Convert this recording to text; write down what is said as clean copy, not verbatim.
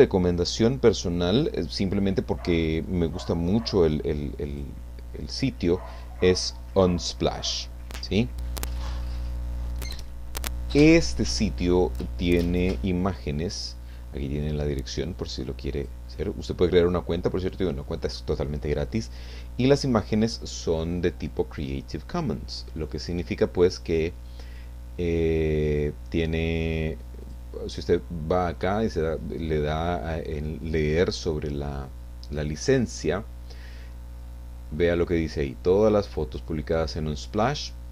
recomendación personal, simplemente porque me gusta mucho el sitio, es Unsplash, ¿sí? Este sitio tiene imágenes. Aquí tienen la dirección por si lo quiere hacer. Usted puede crear una cuenta, por cierto, una cuenta es totalmente gratis. Y las imágenes son de tipo Creative Commons, lo que significa pues que tiene, si usted va acá y le da a leer sobre la licencia, vea lo que dice ahí. Todas las fotos publicadas en Unsplash